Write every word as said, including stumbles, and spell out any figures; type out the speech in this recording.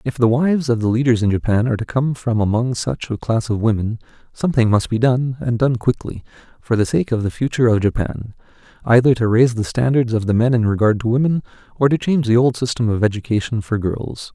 If the wives of the leaders in Japan are to come from among such a class of women, something must be done, and done quickly, for the sake of the future of Japan, either to raise the standards of the men in regard to women, or to change the old system of education for girls.